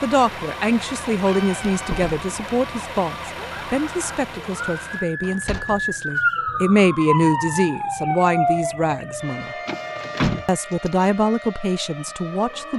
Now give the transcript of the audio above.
The doctor, anxiously holding his knees together to support his thoughts, bent his spectacles towards the baby and said cautiously, "It may be a new disease. Unwind these rags, Mama." With the diabolical patience to watch the